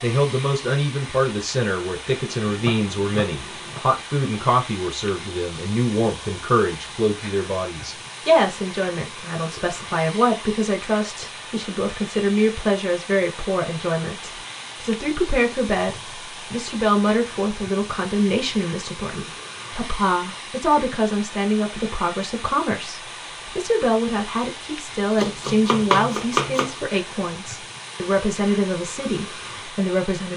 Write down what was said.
They held the most uneven part of the center, where thickets and ravines were many. Hot food and coffee were served to them, and new warmth and courage flowed through their bodies. Yes, enjoyment. I don't specify of what, because I trust we should both consider mere pleasure as very poor enjoyment. As the three prepared for bed, Mr. Bell muttered forth a little condemnation of Mr. Thornton. Papa, it's all because I'm standing up for the progress of commerce. Mr. Bell would have had it keep still at exchanging wild beast skins for acorns. The representative of a city, and the representative